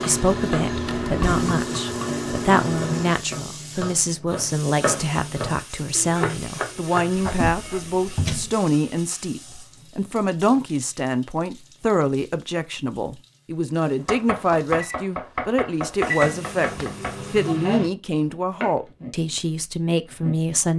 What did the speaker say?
He spoke a bit, but not much. But that were only natural, for Mrs. Wilson likes to have the talk to herself, you know. The winding path was both stony and steep, and from a donkey's standpoint, thoroughly objectionable. It was not a dignified rescue, but at least it was effective. Fidilini came to a halt. She used to make for me Sunday